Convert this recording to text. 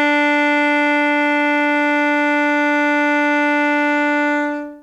(no speech)